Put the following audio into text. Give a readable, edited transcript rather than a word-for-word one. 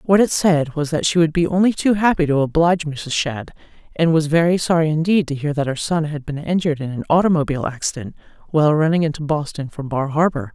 What it said was that she would be only too happy to oblige Mrs. Shadd, and was very sorry indeed to hear that her son had been injured in an automobile accident while running into Boston from Bar Harbor.